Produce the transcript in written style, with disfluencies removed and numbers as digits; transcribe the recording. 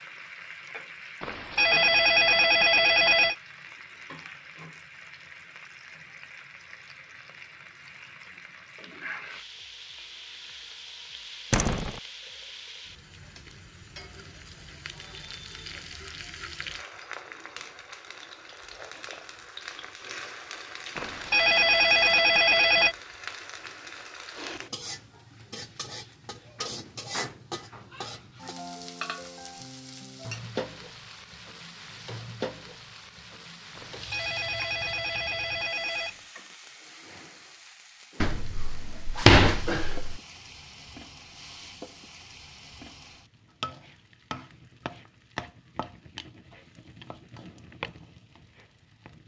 (no speech)